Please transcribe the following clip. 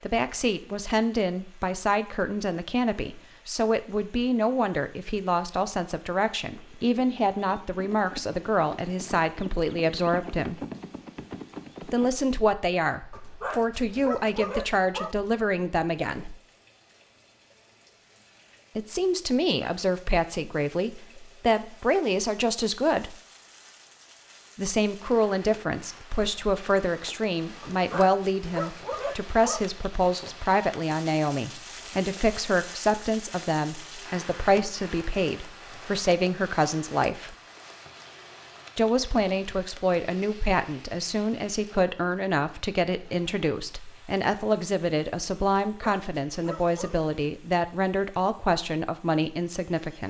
The back seat was hemmed in by side curtains and the canopy, so it would be no wonder if he lost all sense of direction, even had not the remarks of the girl at his side completely absorbed him. Then listen to what they are, for to you I give the charge of delivering them again. It seems to me, observed Patsy gravely, that Brayley's are just as good. The same cruel indifference, pushed to a further extreme, might well lead him to press his proposals privately on Naomi, and to fix her acceptance of them as the price to be paid for saving her cousin's life. Joe was planning to exploit a new patent as soon as he could earn enough to get it introduced, and Ethel exhibited a sublime confidence in the boy's ability that rendered all question of money insignificant.